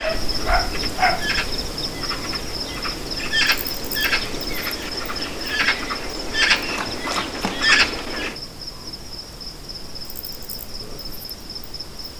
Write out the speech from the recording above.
(no speech)